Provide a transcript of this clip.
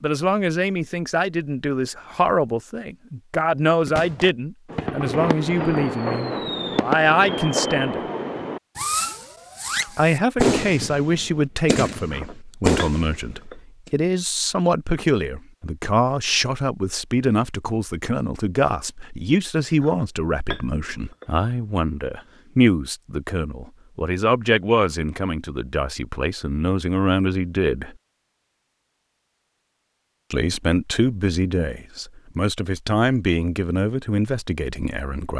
But as long as Amy thinks I didn't do this horrible thing, God knows I didn't, and as long as you believe in me, I can stand it. I have a case I wish you would take up for me, went on the merchant. It is somewhat peculiar. The car shot up with speed enough to cause the colonel to gasp, used as he was to rapid motion. I wonder, mused the colonel, what his object was in coming to the Darcy place and nosing around as he did. He spent 2 busy days, most of his time being given over to investigating Aaron Grant.